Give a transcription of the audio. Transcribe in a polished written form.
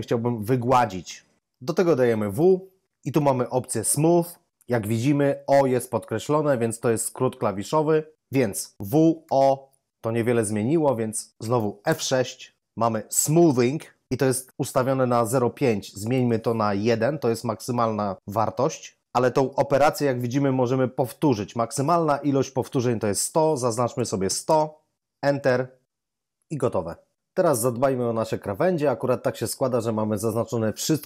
chciałbym wygładzić. Do tego dajemy W i tu mamy opcję Smooth. Jak widzimy, O jest podkreślone, więc to jest skrót klawiszowy. Więc W, O to niewiele zmieniło, więc znowu F6. Mamy Smoothing i to jest ustawione na 0,5. Zmieńmy to na 1, to jest maksymalna wartość. Ale tą operację, jak widzimy, możemy powtórzyć. Maksymalna ilość powtórzeń to jest 100. Zaznaczmy sobie 100, Enter i gotowe. Teraz zadbajmy o nasze krawędzie. Akurat tak się składa, że mamy zaznaczone wszystkie